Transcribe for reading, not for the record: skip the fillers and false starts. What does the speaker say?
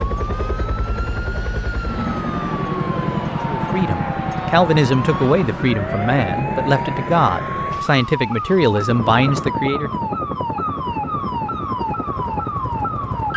Freedom. Calvinism took away the freedom from man, but left it to God. Scientific materialism binds the Creator